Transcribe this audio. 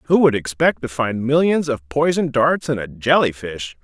Who would expect to find millions of poisoned darts in a jellyfish?